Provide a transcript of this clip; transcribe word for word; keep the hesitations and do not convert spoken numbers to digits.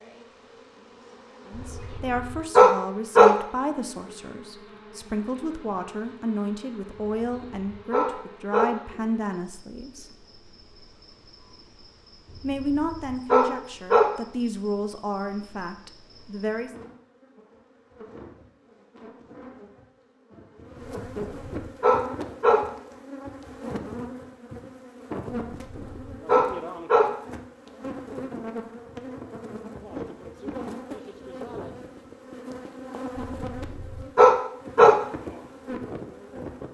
They are first of all received by the sorcerers, sprinkled with water, anointed with oil, and girt with dried pandanus leaves. May we not then conjecture that these rules are, in fact, the very